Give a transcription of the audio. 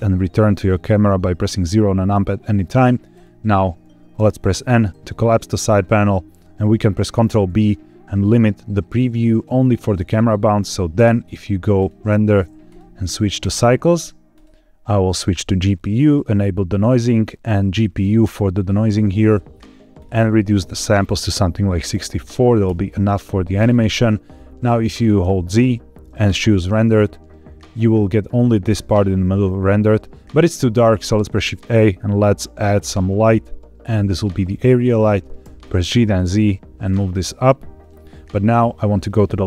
and return to your camera by pressing 0 on a numpad anytime. Now let's press N to collapse the side panel, and we can press Ctrl B and limit the preview only for the camera bounce. So then if you go render and switch to cycles, I will switch to GPU, enable denoising and GPU for the denoising here, and reduce the samples to something like 64. That'll be enough for the animation. Now if you hold Z and choose rendered, you will get only this part in the middle rendered, but it's too dark, so let's press Shift A and let's add some light, and this will be the area light. Press G then Z and move this up. But now I want to go to the